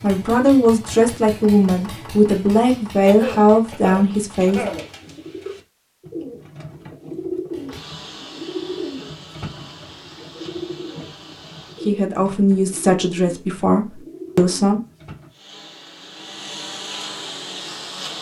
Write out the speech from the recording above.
My brother was dressed like a woman, with a black veil half down his face. He had often used such a dress before. Also,